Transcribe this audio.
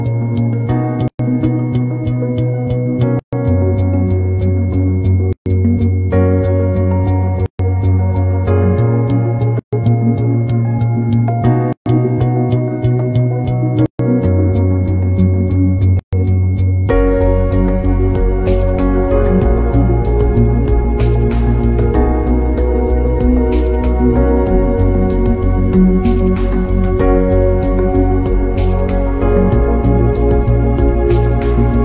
(no speech)